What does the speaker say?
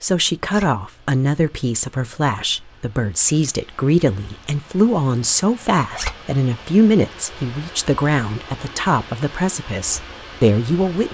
So she cut off another piece of her flesh. The bird seized it greedily and flew on so fast that in a few minutes he reached the ground at the top of the precipice. There you will witness